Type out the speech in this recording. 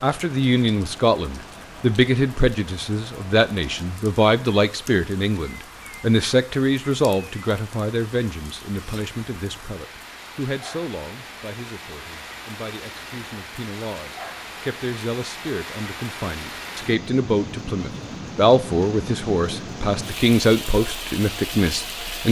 After the union with Scotland, the bigoted prejudices of that nation revived the like spirit in England, and the sectaries resolved to gratify their vengeance in the punishment of this prelate, who had so long, by his authority, and by the execution of penal laws, kept their zealous spirit under confinement. Escaped in a boat to Plymouth. Balfour, with his horse, passed the king's outpost in the thick mist,